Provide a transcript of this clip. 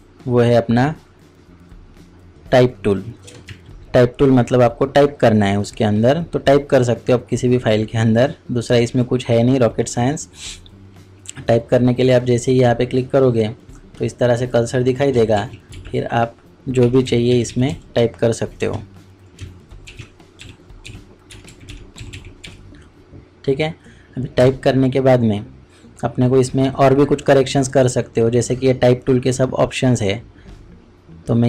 वो है अपना टाइप टूल। टाइप टूल मतलब आपको टाइप करना है उसके अंदर, तो टाइप कर सकते हो आप किसी भी फाइल के अंदर। दूसरा इसमें कुछ है नहीं रॉकेट साइंस। टाइप करने के लिए आप जैसे ही यहाँ पे क्लिक करोगे तो इस तरह से कर्सर दिखाई देगा, फिर आप जो भी चाहिए इसमें टाइप कर सकते हो। ठीक है, अभी टाइप करने के बाद में अपने को इसमें और भी कुछ करेक्शंस कर सकते हो, जैसे कि ये टाइप टूल के सब ऑप्शंस है। तो मैं